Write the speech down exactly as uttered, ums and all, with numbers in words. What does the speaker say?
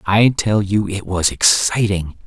I tell you, it was exciting.